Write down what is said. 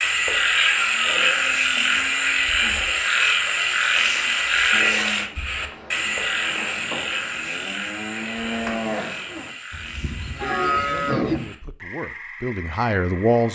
Put to work, building higher. The walls